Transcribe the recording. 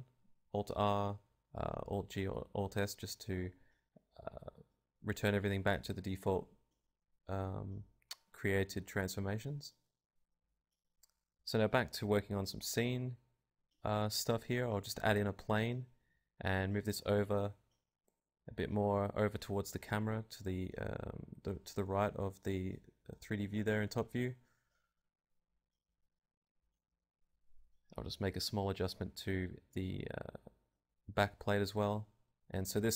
Alt-R, Alt-G, or Alt-S just to return everything back to the default created transformations. So now back to working on some scene stuff here. I'll just add in a plane and move this over a bit more over towards the camera to the right of the 3D view there in top view. I'll just make a small adjustment to the back plate as well. And so this